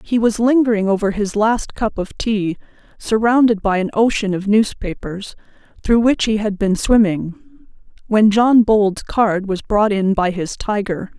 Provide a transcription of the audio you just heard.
He was lingering over his last cup of tea, surrounded by an ocean of newspapers, through which he had been swimming, when John Bold's card was brought in by his tiger.